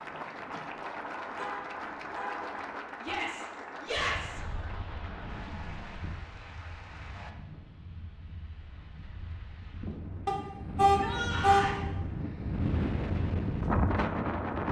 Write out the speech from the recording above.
Yes! Yes!